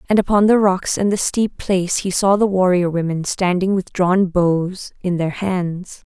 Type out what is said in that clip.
And upon the rocks and the steep place he saw the warrior women standing with drawn bows in their hands.